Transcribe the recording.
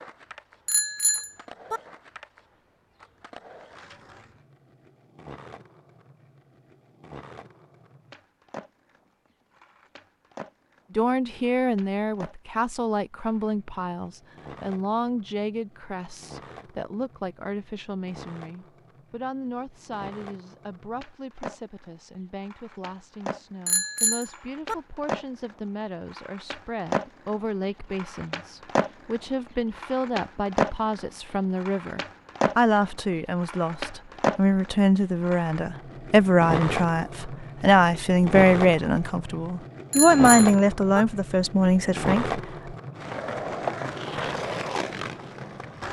Adorned here and there with castle-like crumbling piles and long jagged crests that look like artificial masonry. But on the north side it is abruptly precipitous and banked with lasting snow. The most beautiful portions of the meadows are spread over lake basins, which have been filled up by deposits from the river. I laughed too and was lost, and we returned to the veranda, Everard in triumph, and I feeling very red and uncomfortable. "You won't mind being left alone for the first morning," said Frank.